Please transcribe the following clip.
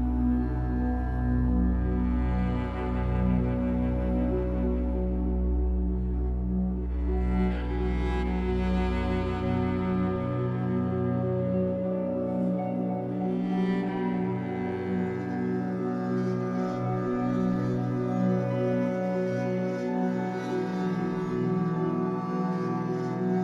(no speech)